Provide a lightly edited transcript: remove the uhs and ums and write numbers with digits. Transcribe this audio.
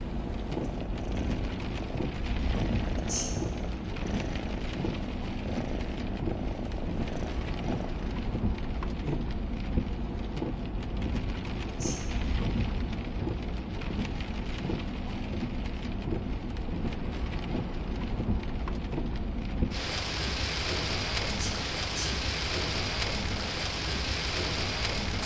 (no speech)